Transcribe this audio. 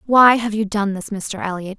Why have you done this, Mr. Elliot?